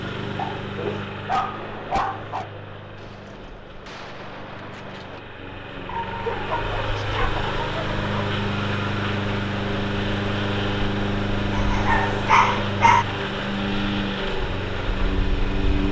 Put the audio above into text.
(no speech)